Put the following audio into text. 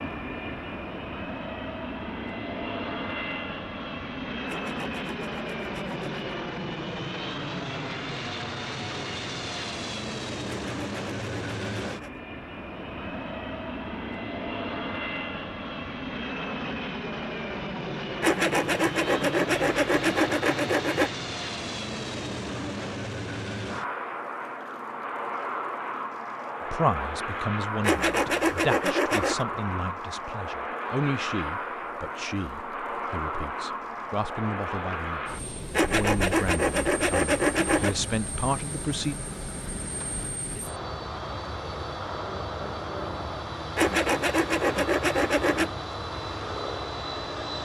Prize becomes wonderment, dashed with something like displeasure. Only she, but she, he repeats, grasping the bottle by the ear, pouring the brandy into the tongue. He has spent part of the proceed.